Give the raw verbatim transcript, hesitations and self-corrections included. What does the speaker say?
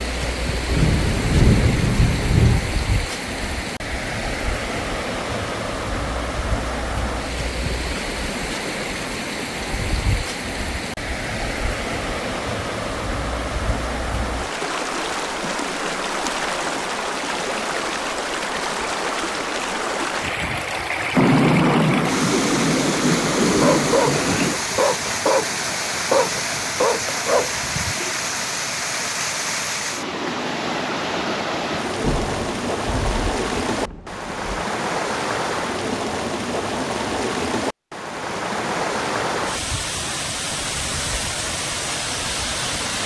(no speech)